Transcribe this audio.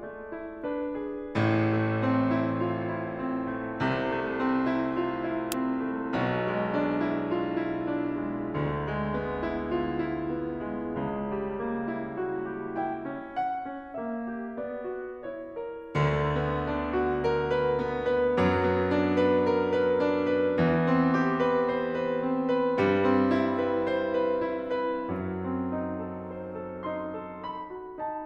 (no speech)